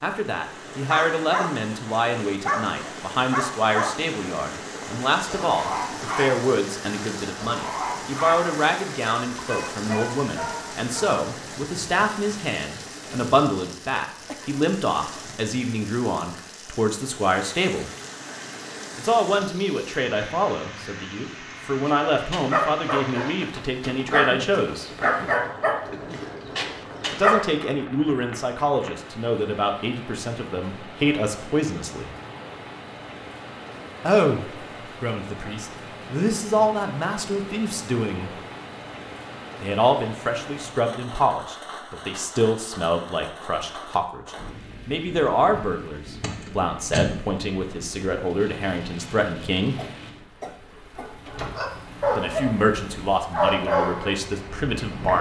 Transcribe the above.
After that, he hired 11 men to lie in wait at night, behind the squire's stable yard, and last of all, for fair woods and a good bit of money, he borrowed a ragged gown and cloak from an old woman, and so, with a staff in his hand and a bundle at his back, he limped off, as evening drew on, towards the squire's stable. "It's all one to me what trade I follow," said the youth, "for when I left home, father gave me leave to take any trade I chose. It doesn't take any Ulleran psychologist to know that about 80% of them hate us poisonously." "Oh," groaned the priest, "this is all that master thief's doing." They had all been freshly scrubbed and polished, but they still smelled like crushed cockroach. "Maybe there are burglars," Blount said, pointing with his cigarette holder to Harrington's threatened king. "Then a few merchants who lost money when we replaced this primitive bar